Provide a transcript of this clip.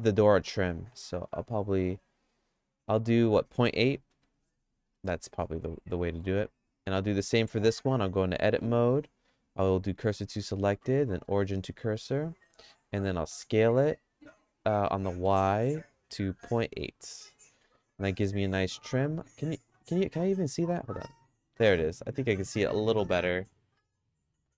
the Dora trim. So I'll do what, 0.8. That's probably the way to do it. And I'll do the same for this one. I'll go into edit mode. I will do cursor to selected, then origin to cursor, and then I'll scale it on the Y to 0.8. And that gives me a nice trim. Can I even see that? Hold on. There it is. I think I can see it a little better.